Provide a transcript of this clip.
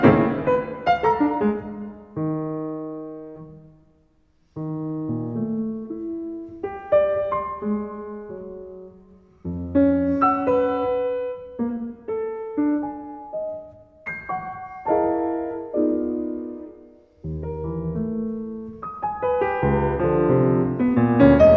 (no speech)